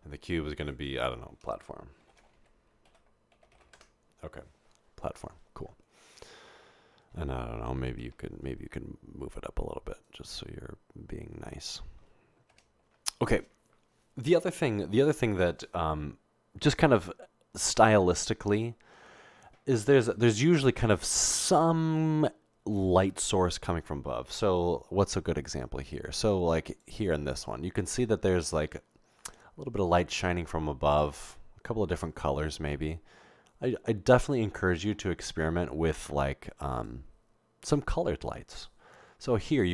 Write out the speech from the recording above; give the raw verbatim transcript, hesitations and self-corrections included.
And the cube is going to be, I don't know, platform. Okay, platform, cool. And I don't know, maybe you could maybe you can move it up a little bit just so you're being nice. Okay, the other thing, the other thing that um, just kind of stylistically is there's there's usually kind of some light source coming from above. So what's a good example here? So like here in this one, you can see that there's like a little bit of light shining from above, a couple of different colors maybe. I, I definitely encourage you to experiment with like um, some colored lights. So here you